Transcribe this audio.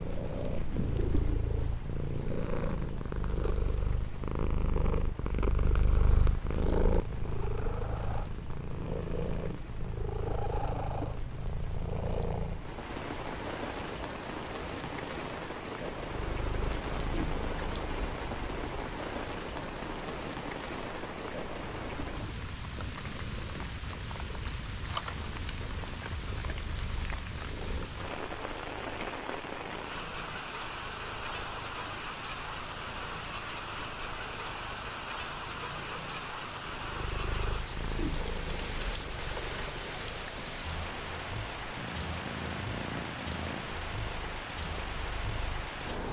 (no speech)